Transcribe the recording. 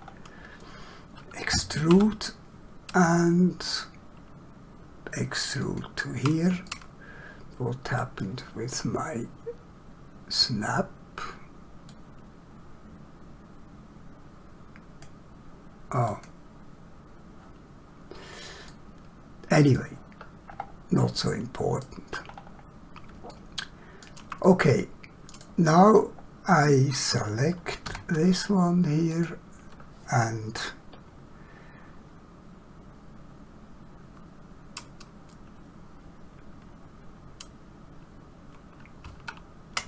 extrude and extrude to here. What happened with my snap? Oh. Anyway, not so important. Okay, now I select this one here and